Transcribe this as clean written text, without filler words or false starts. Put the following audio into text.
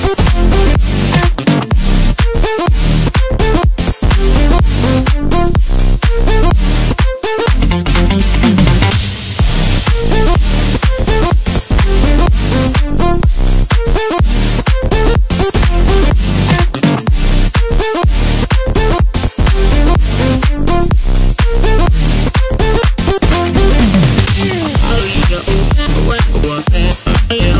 Yeah.